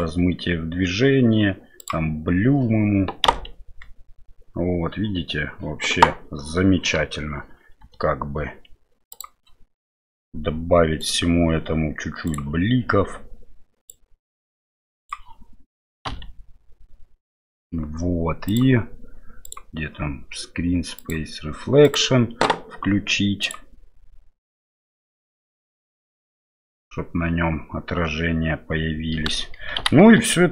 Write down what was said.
размытие в движении, там блюм ему. Вот, видите, вообще замечательно. Как бы добавить всему этому чуть-чуть бликов. Вот, и где там Screen Space Reflection включить, чтобы на нем отражения появились. Ну и все